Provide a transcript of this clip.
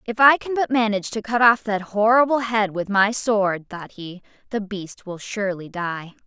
"If I can but manage to cut off that horrible head with my sword," thought he, "the beast will surely die."